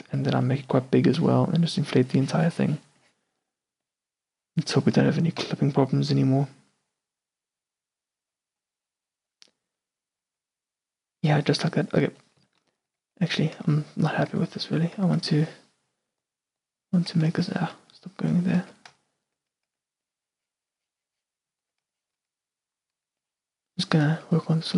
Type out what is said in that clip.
and then I'll make it quite big as well and just inflate the entire thing. Let's hope we don't have any clipping problems anymore. Yeah, just like that. Okay. Actually, I'm not happy with this really. I want to make this stop going there. Just gonna work on this